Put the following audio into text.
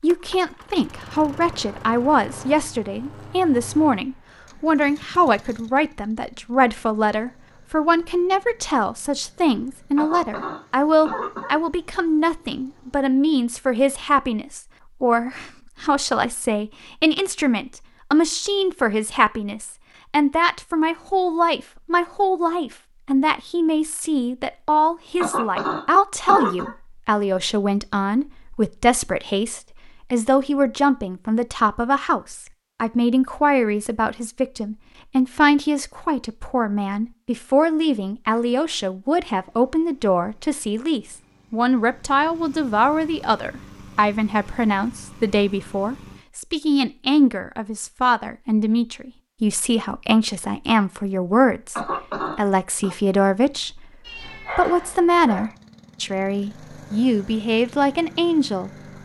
You can't think how wretched I was yesterday and this morning, wondering how I could write them that dreadful letter, for one can never tell such things in a letter. I will become nothing but a means for his happiness, or, how shall I say, an instrument, a machine for his happiness, and that for my whole life, and that he may see that all his life. I'll tell you, Alyosha went on, with desperate haste, as though he were jumping from the top of a house. I've made inquiries about his victim, and find he is quite a poor man. Before leaving, Alyosha would have opened the door to see Lise. One reptile will devour the other, Ivan had pronounced the day before, speaking in anger of his father and Dmitri. You see how anxious I am for your words, Alexey Fyodorovitch. But what's the matter? Contrary, you behaved like an angel.